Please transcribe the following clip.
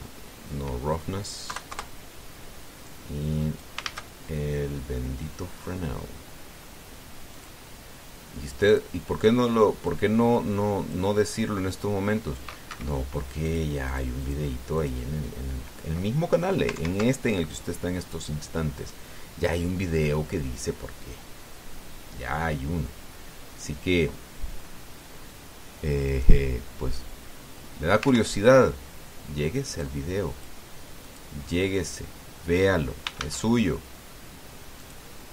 no roughness y el bendito Fresnel. ¿Y por qué no decirlo en estos momentos? No, porque ya hay un videito ahí en el mismo canal, en el que usted está en estos instantes. Ya hay un video que dice por qué. Ya hay uno. Así que, pues, le da curiosidad. Lléguese al video. Lléguese. Véalo. Es suyo.